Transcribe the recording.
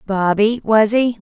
Bobby, was he?